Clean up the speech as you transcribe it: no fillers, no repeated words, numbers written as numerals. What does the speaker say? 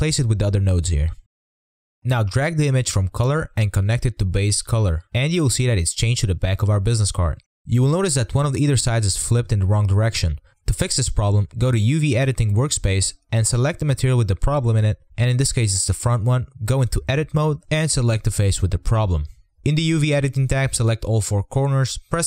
place it with the other nodes here. Now drag the image from color and connect it to base color, and you will see that it's changed to the back of our business card. You will notice that one of either sides is flipped in the wrong direction. To fix this problem, go to UV Editing Workspace and select the material with the problem in it, and in this case it's the front one. Go into Edit mode and select the face with the problem. In the UV Editing tab, select all 4 corners, press